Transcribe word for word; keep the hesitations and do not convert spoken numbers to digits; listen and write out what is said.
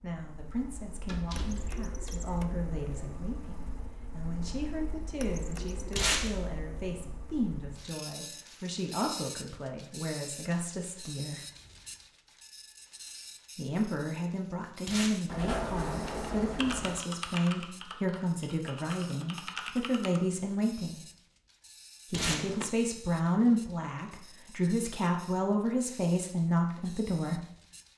Now the princess came walking past with all her ladies in waiting, and when she heard the tune, she stood still and her face beamed with joy, for she also could play, whereas Augustus dear. The emperor had been brought to him in great hall, where the princess was playing Here Comes the Duke Arriving with her ladies in waiting. He painted his face brown and black, drew his cap well over his face, and knocked at the door.